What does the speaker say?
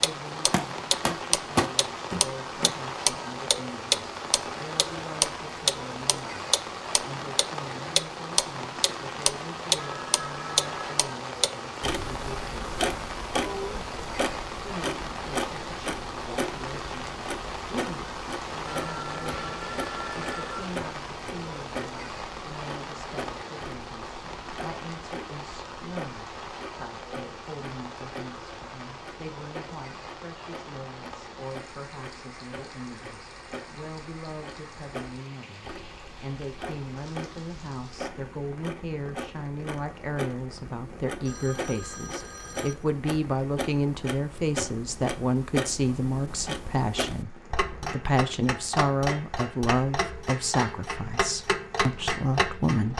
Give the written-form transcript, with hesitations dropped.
And they came running to the house, their golden hair shining like arrows about their eager faces. It would be by looking into their faces that one could see the marks of passion, the passion of sorrow, of love, of sacrifice. Much loved woman.